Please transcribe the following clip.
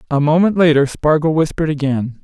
A moment later, Spargle whispered again.